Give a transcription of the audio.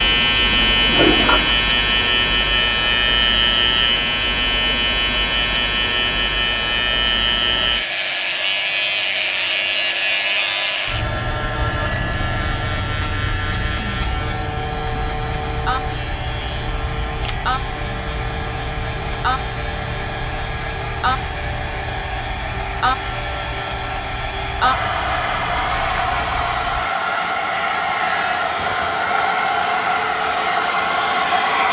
(no speech)